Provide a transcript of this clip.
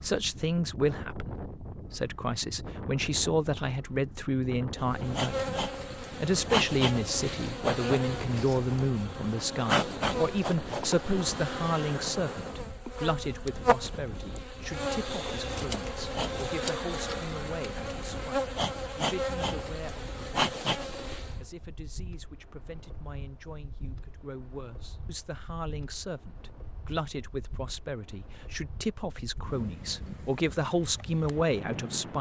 "Such things will happen," said Chrysis, when she saw that I had read through the entire indictment, "and especially in this city where the women can lower the moon from the sky, or even suppose the hireling servant, glutted with prosperity, should tip off his plumes, or give the whole stream away at his swipe, to bid me beware of presumption, as if a disease which prevented my enjoying you could grow worse. Suppose the hireling servant, glutted with prosperity, should tip off his cronies, or give the whole scheme away out of spite.